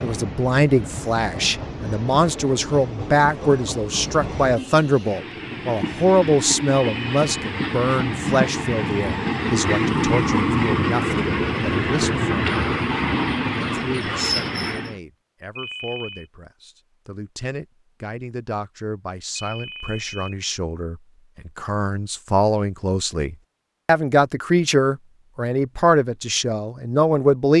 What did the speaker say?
There was a blinding flash, and the monster was hurled backward as though struck by a thunderbolt, while a horrible smell of musk and burned flesh filled the air. His electric torch revealed nothing but a whistle from him. Through the sudden grenade, ever forward they pressed, the lieutenant guiding the doctor by silent pressure on his shoulder, and Carnes following closely. Haven't got the creature or any part of it to show, and no one would believe